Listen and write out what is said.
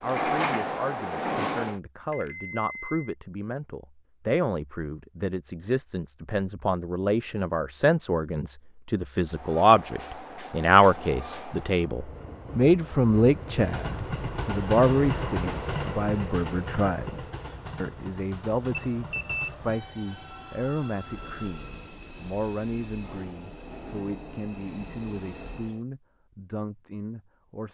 Our previous arguments concerning the color did not prove it to be mental. They only proved that its existence depends upon the relation of our sense organs to the physical object, in our case, the table. Made from Lake Chad to the Barbary States by Berber tribes, there is a velvety, spicy, aromatic cream, more runny than brie, so it can be eaten with a spoon, dunked in, or